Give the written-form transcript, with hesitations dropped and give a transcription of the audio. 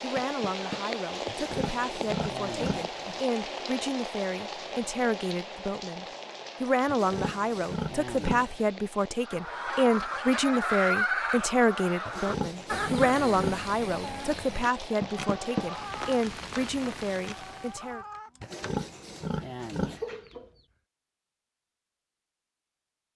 He ran along the high road, took the path he had before taken, and, reaching the ferry, interrogated the boatman. He ran along the high road, took the path he had before taken, and, reaching the ferry, interrogated the boatman. He ran along the high road, took the path he had before taken, and, reaching the ferry, interrogated.